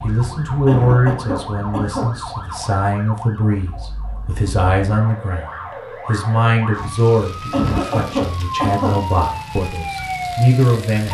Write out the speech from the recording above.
You listen to her words as one listens to the sighing of the breeze, with his eyes on the ground, his mind absorbed in reflection which had no body for those neither of them